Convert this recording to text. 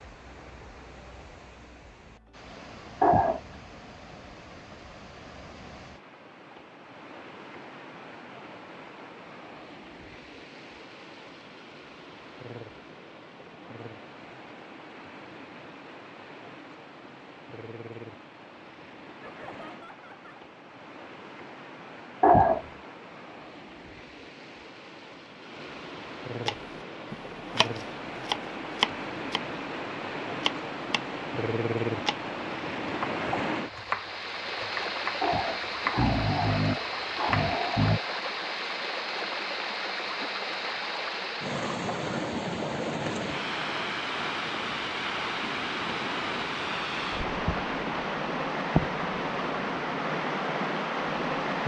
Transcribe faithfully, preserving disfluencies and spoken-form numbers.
(no speech)